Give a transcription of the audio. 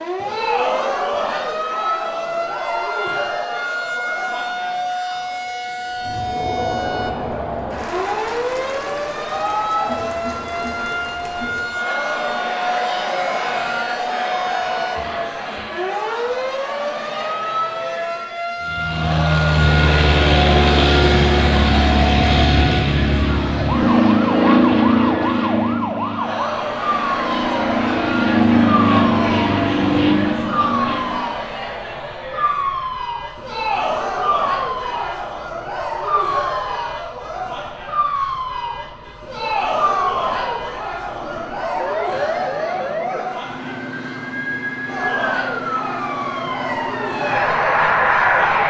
(no speech)